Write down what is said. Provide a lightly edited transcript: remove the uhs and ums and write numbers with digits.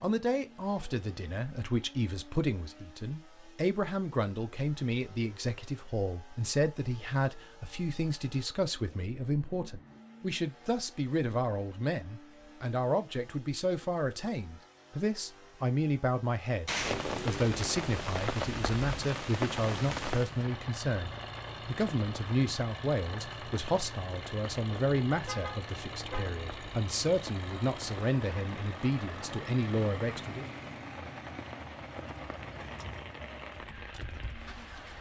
On the day after the dinner at which Eva's pudding was eaten, Abraham Grundle came to me at the Executive Hall and said that he had a few things to discuss with me of importance. We should thus be rid of our old men, and our object would be so far attained. For this I merely bowed my head, as though to signify that it was a matter with which I was not personally concerned. The government of New South Wales was hostile to us on the very matter of the Fixed Period, and certainly would not surrender him in obedience to any law of extradition.